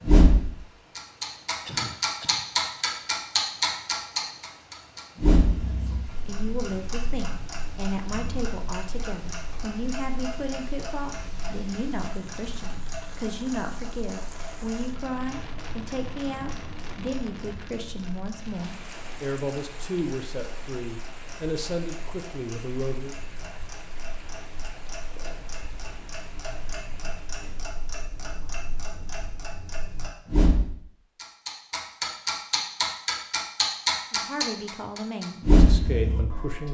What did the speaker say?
And you will live to think, and at my table altogether. When you have me put in pitfall, then you not good Christian, 'cause you not forgive. When you cry and take me out, then you good Christian once more. Air bubbles too were set free, and ascended quickly with a rotary. Hardly be called a man. To skate when pushing